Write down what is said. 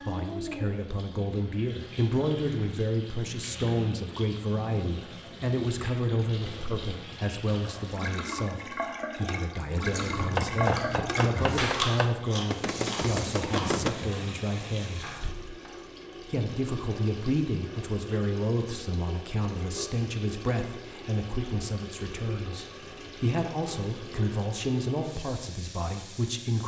body was carried upon a golden bier, embroidered with very precious stones of great variety, and it was covered over with purple, as well as the body itself. He had a diadem upon his head, and above it a crown of gold. He also had a scepter in his right hand. He had a difficulty of breathing, which was very loathsome on account of the stench of his breath and the quickness of its returns. He had also convulsions in all parts of his body, which increased